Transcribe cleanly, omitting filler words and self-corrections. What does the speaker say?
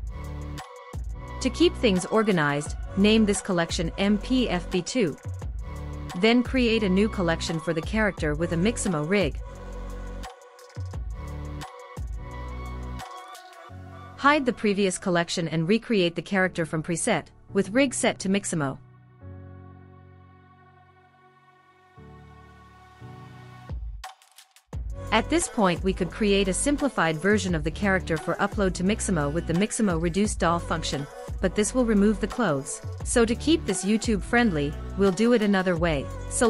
To keep things organized, name this collection MPFB2. Then create a new collection for the character with a Mixamo rig. Hide the previous collection and recreate the character from preset, with rig set to Mixamo. At this point we could create a simplified version of the character for upload to Mixamo with the Mixamo Reduce Doll function, but this will remove the clothes. So to keep this YouTube friendly, we'll do it another way.